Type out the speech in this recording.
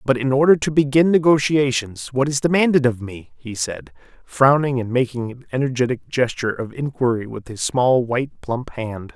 But in order to begin negotiations, what is demanded of me?" he said, frowning and making an energetic gesture of inquiry with his small, white, plump hand.